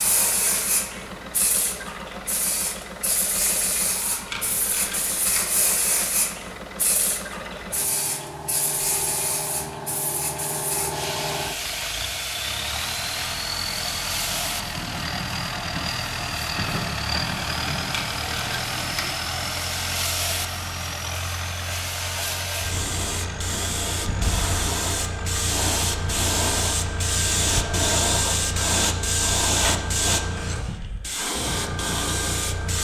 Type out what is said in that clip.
(no speech)